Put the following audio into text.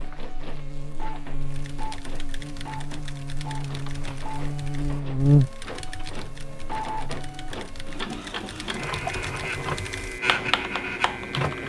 (no speech)